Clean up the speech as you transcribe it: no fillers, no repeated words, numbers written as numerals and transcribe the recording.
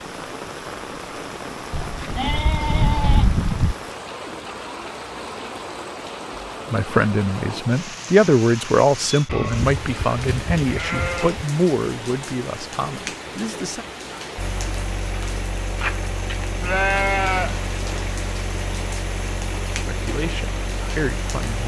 My friend in amazement. The other words were all simple and might be found in any issue, but more would be less common. This is the second. Speculation. Very funny.